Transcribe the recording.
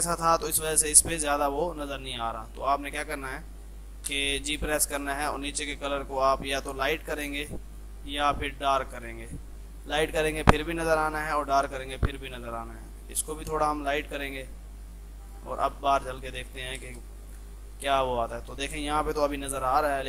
ऐसा था तो इस वजह से इस पे ज़्यादा वो नज़र नहीं आ रहा। तो आपने क्या करना है कि जी प्रेस करना है और नीचे के कलर को आप या तो लाइट करेंगे या फिर डार्क करेंगे। लाइट करेंगे फिर भी नज़र आना है और डार्क करेंगे फिर भी नज़र आना है। इसको भी थोड़ा हम लाइट करेंगे और अब बाहर चल के देखते हैं कि क्या वो आता है। तो देखें यहाँ पे तो अभी नज़र आ रहा है